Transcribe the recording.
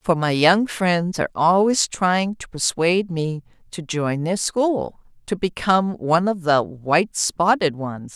for my young friends are always trying to persuade me to join their school, to become one of the white-spotted ones.